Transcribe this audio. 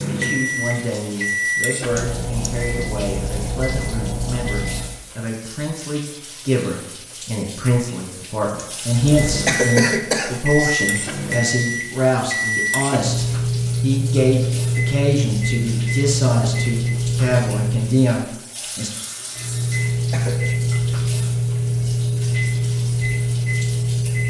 Choose one day those birds and carried away as a pleasant remembrance of a princely giver in a princely apartment. And hence, in proportion as he roused the honest, he gave occasion to the dishonest to cavil and condemn.